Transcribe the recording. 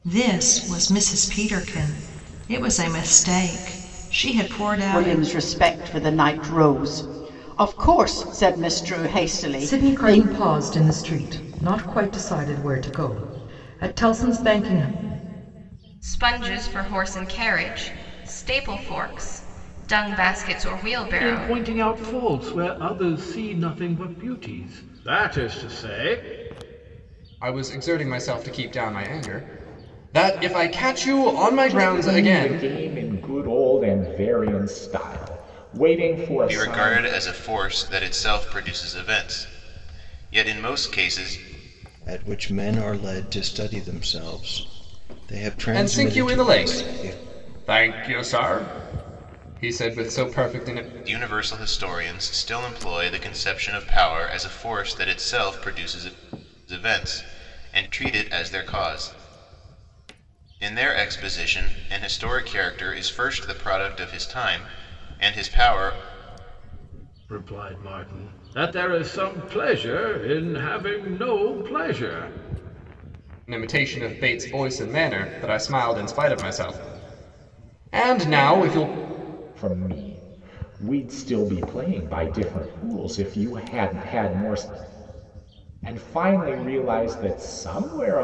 This was Mrs. Peterkin. It was a mistake. She had poured out William's respect for the knight rose. "Of course," said Miss Drew hastily. Sidney Crane paused in the street, not quite decided where to go. At Tellson's banking... Sponges for horse and carriage, staple forks, dung baskets or wheelbarrow. In pointing out faults where others see nothing but beauties. That is to say... I was exerting myself to keep down my anger. That if I catch you on my grounds again... A game in good old Anvarian style, waiting for... Be regarded as a force that itself produces events. Yet in most cases... At which men are led to study themselves. They have transmitted... And sink you in the lake. Thank you, sir. He said with so perfect an... Universal historians still employ the conception of power as a force that itself produces events, and treat it as their cause. In their exposition, an historic character is first the product of his time, and his power... Replied Martin, that there is some pleasure in having no pleasure. An imitation of Bates' voice and manner, but I smiled in spite of myself. And now, if you'll... From me, we'd still be playing by different rules if you hadn't had more... And finally realized that somewhere